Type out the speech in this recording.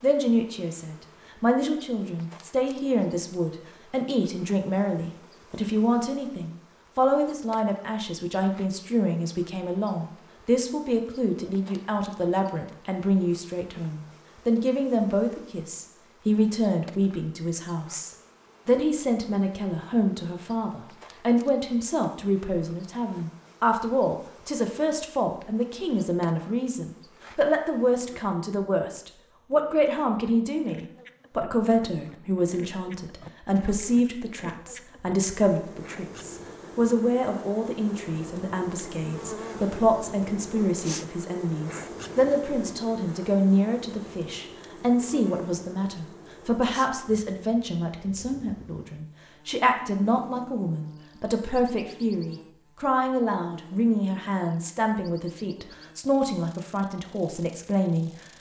Then Jannuccio said, "My little children, stay here in this wood, and eat and drink merrily. But if you want anything, follow this line of ashes which I have been strewing as we came along. This will be a clue to lead you out of the labyrinth and bring you straight home." Then giving them both a kiss, he returned weeping to his house. Then he sent Menechella home to her father, and went himself to repose in a tavern. After all, 'tis a first fault, and the king is a man of reason. But let the worst come to the worst. What great harm can he do me? But Corvetto, who was enchanted, and perceived the traps, and discovered the tricks, was aware of all the intrigues and the ambuscades, the plots and conspiracies of his enemies. Then the prince told him to go nearer to the fish, and see what was the matter, for perhaps this adventure might concern her children. She acted not like a woman, but a perfect fury, crying aloud, wringing her hands, stamping with her feet, snorting like a frightened horse, and exclaiming,